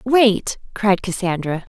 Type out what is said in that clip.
Wait, cried Cassandra.